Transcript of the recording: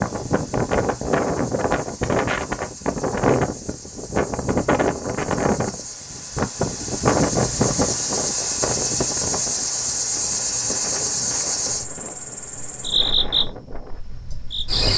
(no speech)